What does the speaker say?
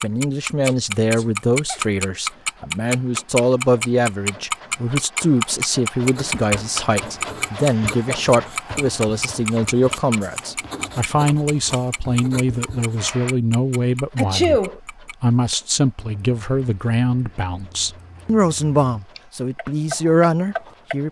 An Englishman is there with those traders, a man who is tall above the average, who stoops as if he would disguise his height, then give a sharp whistle as a signal to your comrades. I finally saw plainly that there was really no way but one. Achoo! I must simply give her the grand bounce. Rosenbaum, so it please your honor, here